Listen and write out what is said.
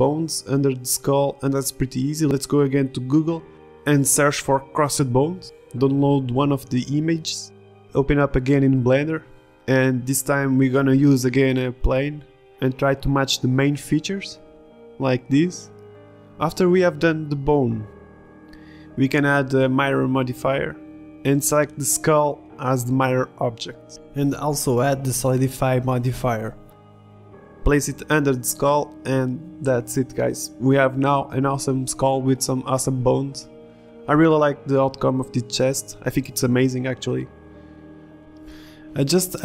bones under the skull, and that's pretty easy. Let's go again to Google and search for crossed bones. Download one of the images, open up again in Blender, and this time we're gonna use again a plane and try to match the main features like this. After we have done the bone, we can add a mirror modifier and select the skull as the mirror object, and also add the solidify modifier. Place it under the skull, and that's it, guys. We have now an awesome skull with some awesome bones. I really like the outcome of the chest. I think it's amazing actually.